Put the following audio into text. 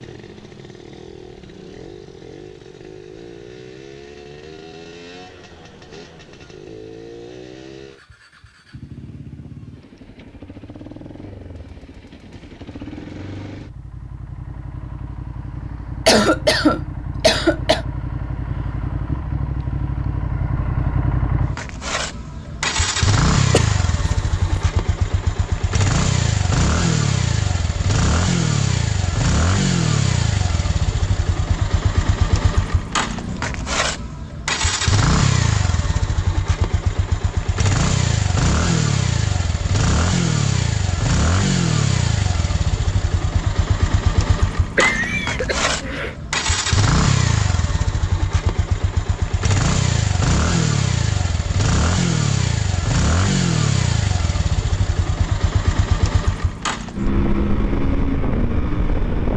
(no speech)